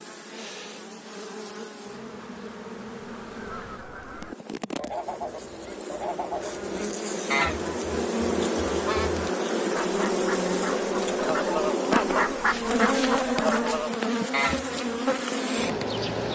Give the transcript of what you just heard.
(no speech)